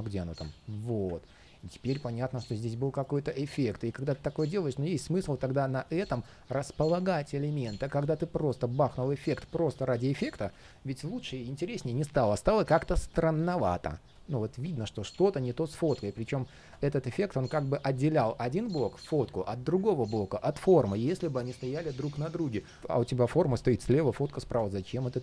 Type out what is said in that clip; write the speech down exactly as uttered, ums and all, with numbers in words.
Где оно там? Вот. И теперь понятно, что здесь был какой-то эффект. И когда ты такое делаешь, ну, есть смысл тогда на этом располагать элемент. А когда ты просто бахнул эффект просто ради эффекта, ведь лучше и интереснее не стало. Стало как-то странновато. Ну, вот видно, что что-то не то с фоткой. Причем этот эффект, он как бы отделял один блок, фотку, от другого блока, от формы, если бы они стояли друг на друге. А у тебя форма стоит слева, фотка справа. Зачем этот